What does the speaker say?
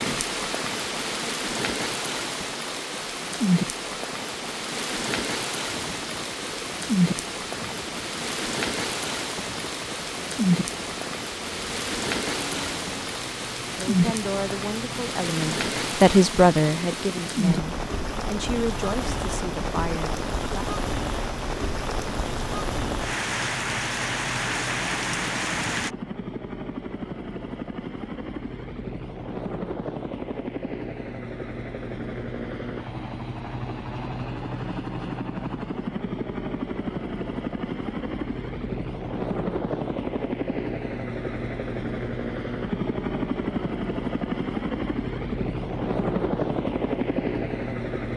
Pandora the wonderful element that his brother had given to man, and she rejoiced to see the fire.